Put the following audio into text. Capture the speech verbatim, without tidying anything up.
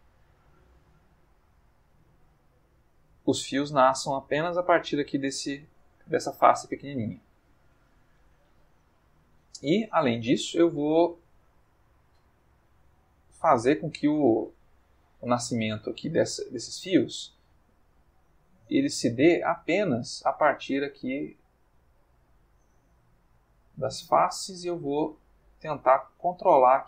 os fios nasçam apenas a partir aqui desse, dessa face pequenininha. E, além disso, eu vou fazer com que o, o nascimento aqui dessa, desses fios ele se dê apenas a partir aqui das faces, e eu vou tentar controlar